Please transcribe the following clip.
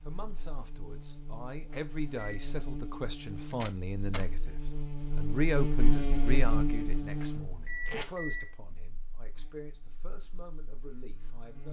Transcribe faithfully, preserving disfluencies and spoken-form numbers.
For months afterwards, I, every day, settled the question finally in the negative, and reopened and re-argued it next morning. Closed upon him, I experienced the first moment of relief I have known